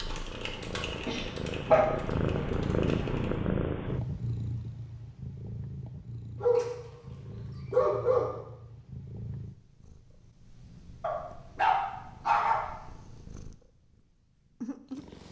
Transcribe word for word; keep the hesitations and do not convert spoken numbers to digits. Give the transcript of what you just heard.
(no speech)